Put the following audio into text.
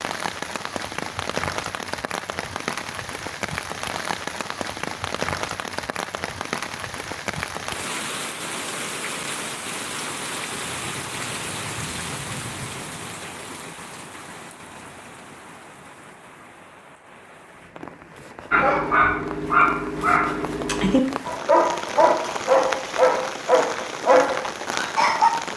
(no speech)